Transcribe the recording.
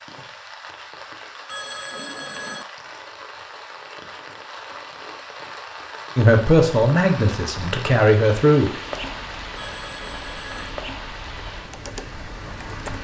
Her personal magnetism to carry her through.